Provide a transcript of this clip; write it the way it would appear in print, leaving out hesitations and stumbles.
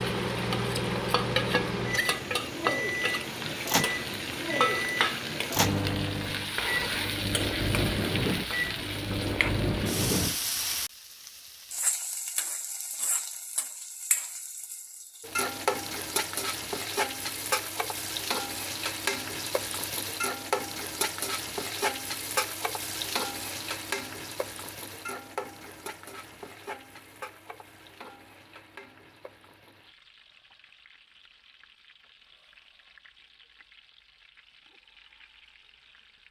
(no speech)